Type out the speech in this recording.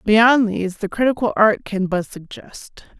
Beyond these, the critical art can but suggest.